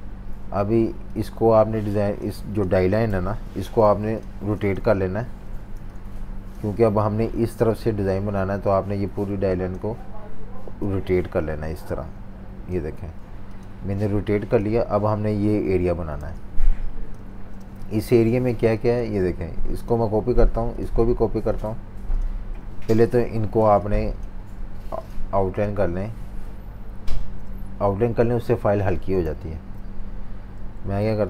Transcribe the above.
अभी इसको आपने डिज़ाइन, इस जो डाई लाइन है ना, इसको आपने रोटेट कर लेना है, क्योंकि अब हमने इस तरफ से डिज़ाइन बनाना है। तो आपने ये पूरी डाई लाइन को रोटेट कर लेना है इस तरह। ये देखें मैंने रोटेट कर लिया। अब हमने ये एरिया बनाना है। इस एरिया में क्या क्या है ये देखें। इसको मैं कॉपी करता हूँ, इसको भी कॉपी करता हूँ। पहले तो इनको आपने आउटलाइन कर लें। आउटलाइन करने उससे फाइल हल्की हो जाती है। मैं क्या करता